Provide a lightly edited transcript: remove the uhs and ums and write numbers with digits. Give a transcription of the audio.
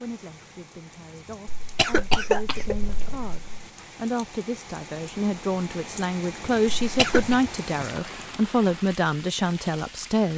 When at length we had been carried off, on proposed a game of cards, and after this diversion had drawn to its languid close, she said good night to Darrow and followed Madame de Chantelle upstairs.